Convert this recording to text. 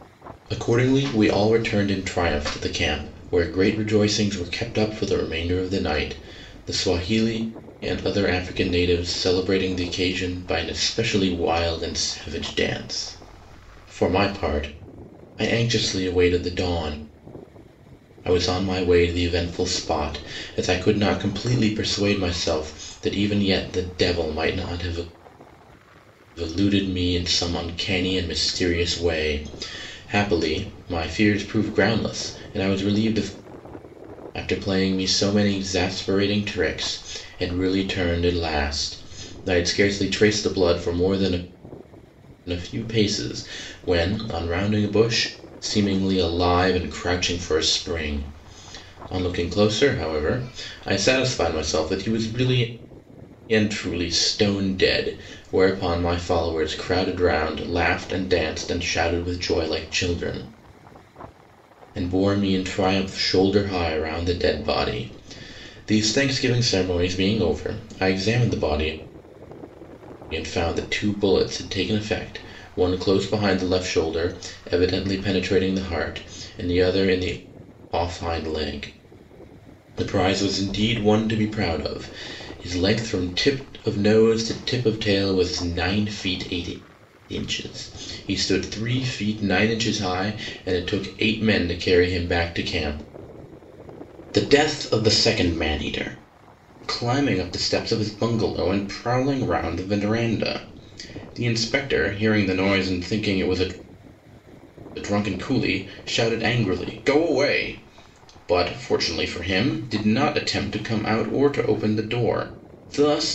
Accordingly we all returned in triumph to the camp, where great rejoicings were kept up for the remainder of the night, the Swahili and other African natives celebrating the occasion by an especially wild and savage dance. For my part, I anxiously awaited the dawn. I was on my way to the eventful spot, as I could not completely persuade myself that even yet the devil might not have eluded me in some uncanny and mysterious way. Happily, my fears proved groundless, and I was relieved after playing me so many exasperating tricks, had really turned at last. I had scarcely traced the blood for more than a few paces, when, on rounding a bush, seemingly alive and crouching for a spring. On looking closer, however, I satisfied myself that he was really and truly stone dead, whereupon my followers crowded round, laughed and danced and shouted with joy like children, and bore me in triumph shoulder high around the dead body. These thanksgiving ceremonies being over, I examined the body and found that 2 bullets had taken effect, one close behind the left shoulder, evidently penetrating the heart, and the other in the off hind leg. The prize was indeed one to be proud of. His length from tip of nose to tip of tail was 9 feet 8 inches. He stood 3 feet 9 inches high, and it took 8 men to carry him back to camp. The death of the second man-eater. Climbing up the steps of his bungalow and prowling round the veranda. The inspector, hearing the noise and thinking it was a drunken coolie, shouted angrily, "Go away!" but, fortunately for him, did not attempt to come out or to open the door. Thus